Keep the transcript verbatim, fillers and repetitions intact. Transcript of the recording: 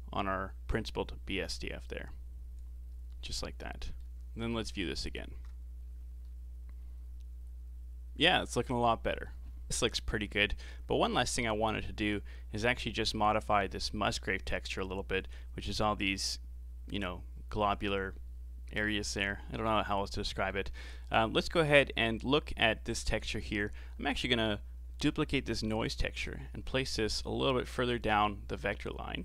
on our principled B S D F there. Just like that. And then let's view this again. Yeah, it's looking a lot better. This looks pretty good, but one last thing I wanted to do is actually just modify this Musgrave texture a little bit, which is all these, you know, globular areas there. I don't know how else to describe it. Um, let's go ahead and look at this texture here. I'm actually going to duplicate this noise texture and place this a little bit further down the vector line.